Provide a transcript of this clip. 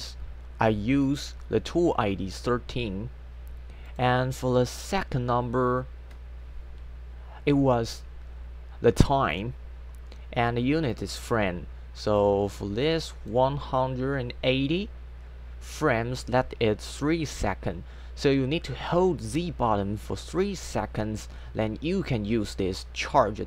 I use the tool ID 13, and for the second number it was the time, and the unit is frame. So for this 180 frames, that is 3 seconds. So you need to hold Z button for 3 seconds, then you can use this charge